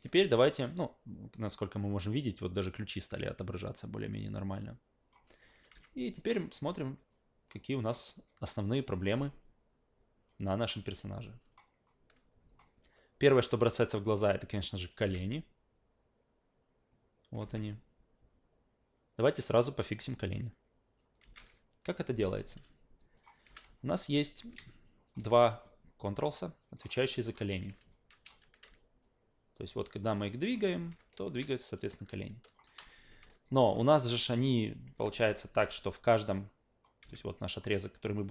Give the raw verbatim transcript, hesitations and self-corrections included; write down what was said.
Теперь давайте, ну, насколько мы можем видеть, вот даже ключи стали отображаться более-менее нормально. И теперь смотрим, какие у нас основные проблемы на нашем персонаже. Первое, что бросается в глаза, это, конечно же, колени. Вот они. Давайте сразу пофиксим колени. Как это делается? У нас есть два контролса, отвечающие за колени. То есть вот когда мы их двигаем, то двигаются, соответственно, колени. Но у нас же они, получается так, что в каждом, то есть вот наш отрезок, который мы